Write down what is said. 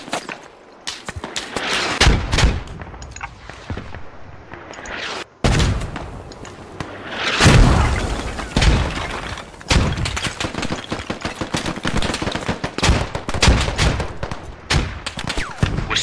(no speech)